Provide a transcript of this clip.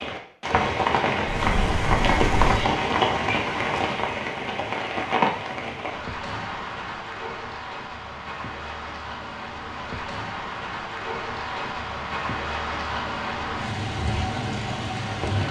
(no speech)